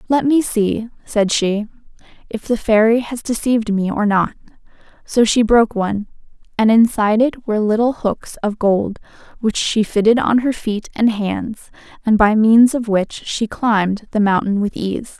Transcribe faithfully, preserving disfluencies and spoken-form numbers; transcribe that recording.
"Let me see," said she, "if the fairy has deceived me or not." So she broke one, and inside it were little hooks of gold, which she fitted on her feet and hands, and by means of which she climbed the mountain with ease.